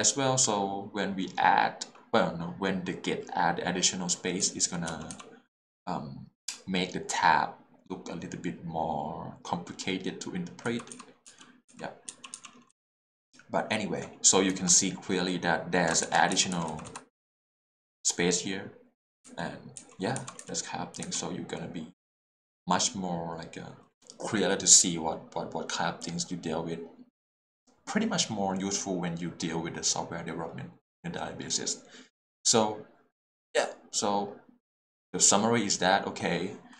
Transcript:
as well. So when we add, well, no, when the get add additional space is gonna make the tab look a little bit more complicated to interpret. Yeah. But anyway, so you can see clearly that there's additional space here, and yeah, that's kind of thing. So you're gonna be much more like clearer to see what kind of things you deal with. Pretty much more useful when you deal with the software development in databases. So yeah, so the summary is that, okay,